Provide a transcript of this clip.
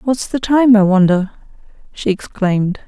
"What's the time, I wonder?" she exclaimed.